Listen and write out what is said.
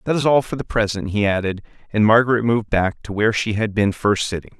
That is all for the present, he added, and Margaret moved back to where she had been first sitting.